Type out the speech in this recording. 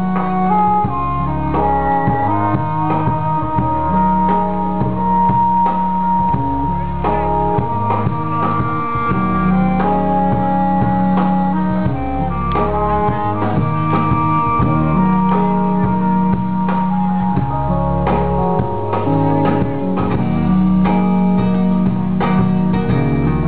(no speech)